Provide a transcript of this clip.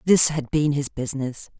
This had been his business.